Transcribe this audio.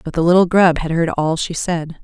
But the little grub had heard all she said.